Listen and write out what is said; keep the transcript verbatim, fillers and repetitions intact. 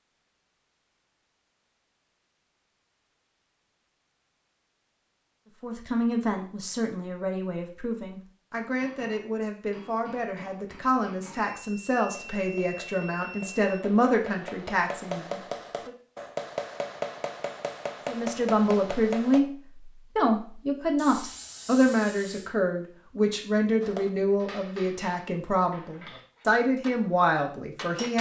The forthcoming event was certainly a ready way of proving. I grant that it would have been far better had the colonists taxed themselves to pay the extra amount instead of the mother country taxing them. But... said Mister Bumble approvingly. No, you could not. Other matters occurred which rendered the renewal of the attack improbable. Cited him wildly, for he